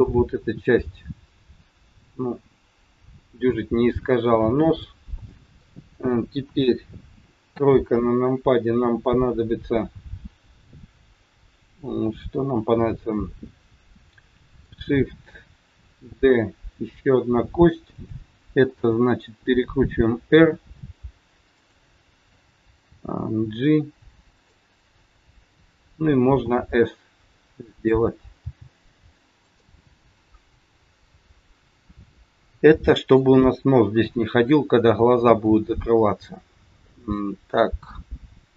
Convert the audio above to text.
вот эта часть, ну, дюжить не искажала нос. Теперь тройка на нампаде нам понадобится. Что нам понадобится? Shift D, еще одна кость. Это значит перекручиваем R, G, ну и можно S сделать. Это чтобы у нас нос здесь не ходил, когда глаза будут закрываться. Так,